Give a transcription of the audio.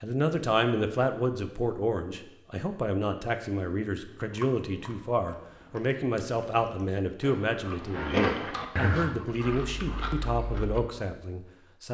At another time, in the flat woods of Port Orange, I hope I am not taxing my reader's credulity too far, or making myself out a man of too imaginative a minute, I heard the bleating of sheep at the top of an oak sapling,